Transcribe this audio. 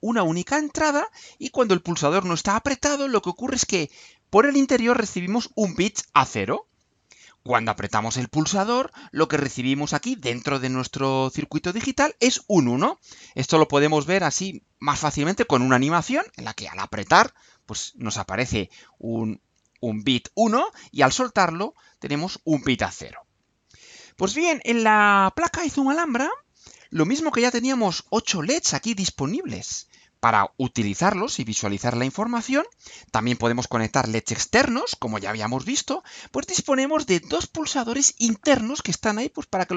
una única entrada y cuando el pulsador no está apretado, lo que ocurre es que por el interior recibimos un bit a 0. Cuando apretamos el pulsador, lo que recibimos aquí dentro de nuestro circuito digital es un 1. Esto lo podemos ver así más fácilmente con una animación en la que al apretar pues nos aparece un bit 1 y al soltarlo tenemos un bit a 0. Pues bien, en la placa iZoom Alhambra, lo mismo que ya teníamos 8 LEDs aquí disponibles para utilizarlos y visualizar la información, también podemos conectar LEDs externos, como ya habíamos visto, pues disponemos de 2 pulsadores internos que están ahí pues para que